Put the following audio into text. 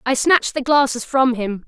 I snatched the glasses from him.